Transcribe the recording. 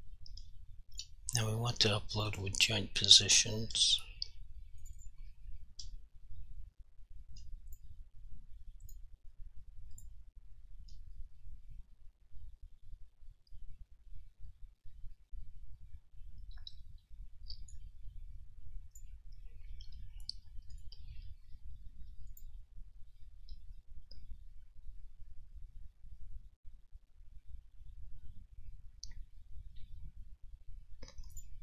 Now we want to upload with joint positions.